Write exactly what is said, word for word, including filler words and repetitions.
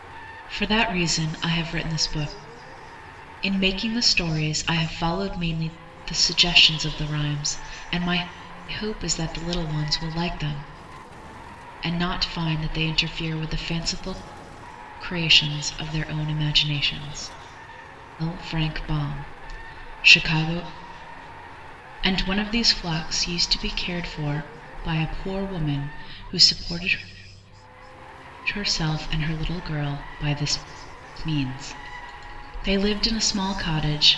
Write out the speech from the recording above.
For that reason, I have written this book. In making the stories, I have followed mainly the suggestions of the rhymes, and my hope is that the little ones will like them, and not find that they interfere with the fanciful creations of their own imaginations. L. Frank Baum, Chicago. And one of these flocks used to be cared for by a poor woman who supported herself and her little girl by this means. They lived in a small cottage